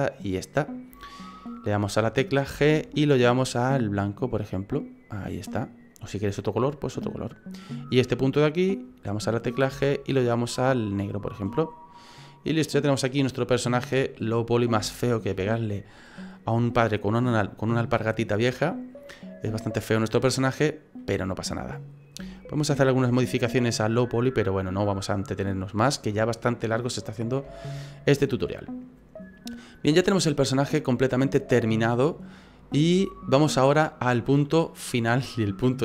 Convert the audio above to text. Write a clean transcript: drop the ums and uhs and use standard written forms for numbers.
y esta. Le damos a la tecla G y lo llevamos al blanco, por ejemplo. Ahí está. O si quieres otro color, pues otro color. Y este punto de aquí, le damos a la tecla G y lo llevamos al negro, por ejemplo. Y listo, ya tenemos aquí nuestro personaje low poly más feo que pegarle a un padre con una alpargatita vieja. Es bastante feo nuestro personaje, pero no pasa nada. Vamos a hacer algunas modificaciones a low poly, pero bueno, no vamos a entretenernos más, que ya bastante largo se está haciendo este tutorial. Bien, ya tenemos el personaje completamente terminado y vamos ahora al punto final y el punto